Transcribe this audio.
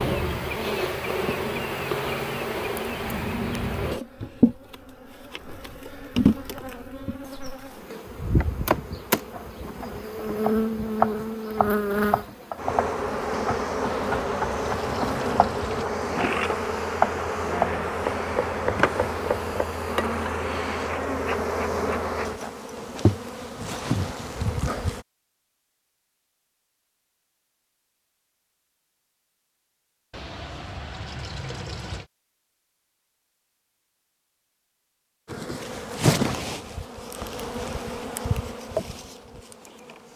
(no speech)